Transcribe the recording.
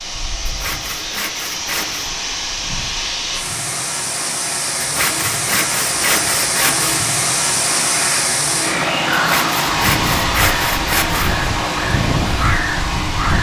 (no speech)